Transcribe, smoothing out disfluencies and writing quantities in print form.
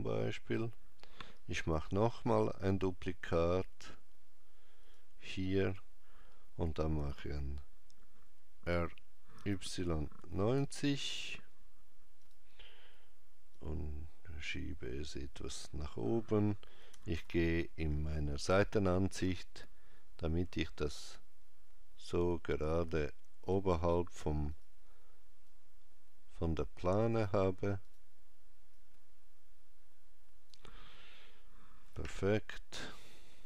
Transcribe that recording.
Beispiel. Ich mache nochmal ein Duplikat hier und dann mache ich ein RY90 und schiebe es etwas nach oben. Ich gehe in meiner Seitenansicht, damit ich das so gerade oberhalb von der Plane habe. Perfekt.